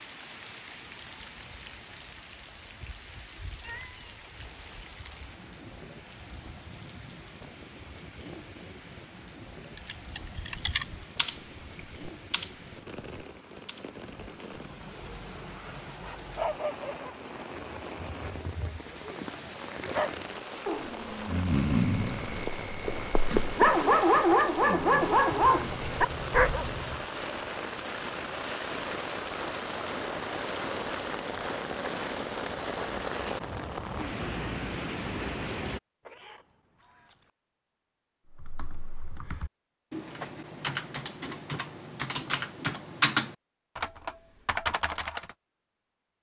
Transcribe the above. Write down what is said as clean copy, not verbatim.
(no speech)